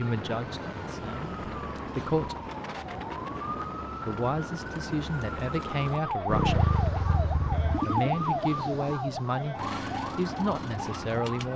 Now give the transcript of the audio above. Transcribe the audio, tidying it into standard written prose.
Human judge that saying. The court. The wisest decision that ever came out of Russia. A man who gives away his money is not necessarily more